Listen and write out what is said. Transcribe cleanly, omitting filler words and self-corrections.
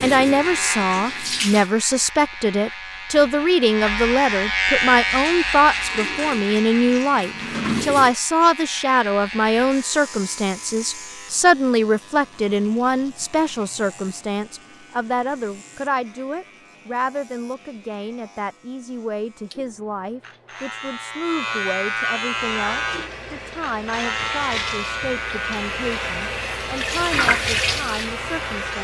and I never saw, never suspected it, till the reading of the letter put my own thoughts before me in a new light, till I saw the shadow of my own circumstances suddenly reflected in one special circumstance of that other. Could I do it, rather than look again at that easy way to his life, which would smooth the way to everything else? For time I have tried to escape the temptation, and time after time the circumstance